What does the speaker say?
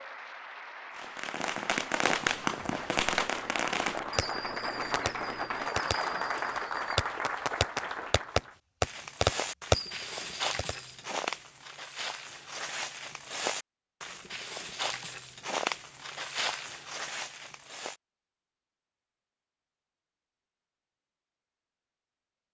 (no speech)